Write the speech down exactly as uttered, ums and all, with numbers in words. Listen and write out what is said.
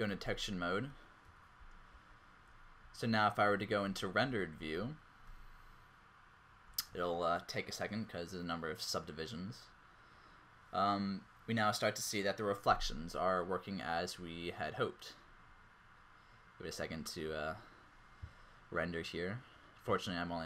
go into texture mode. So now if I were to go into rendered view, it'll uh, take a second because there's a number of subdivisions. Um, we now start to see that the reflections are working as we had hoped. Give it a second to uh, render here. Fortunately, I'm only